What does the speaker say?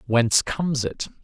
Whence comes it?